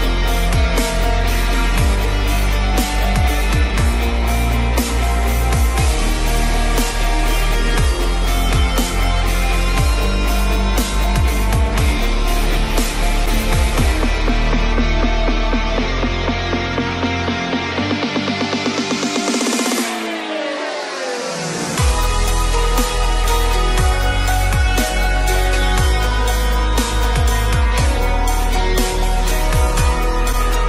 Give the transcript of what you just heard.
(no speech)